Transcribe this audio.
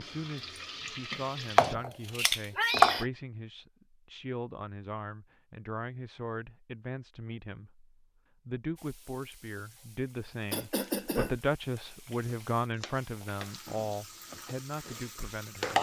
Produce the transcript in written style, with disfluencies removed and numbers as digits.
As soon as he saw him, Don Quixote, bracing his shield on his arm and drawing his sword, advanced to meet him. The Duke with Boar Spear did the same, but the Duchess would have gone in front of them all had not the Duke prevented her.